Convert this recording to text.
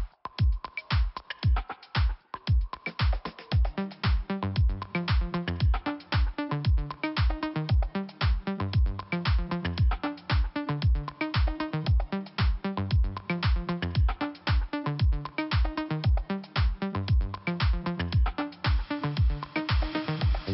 (no speech)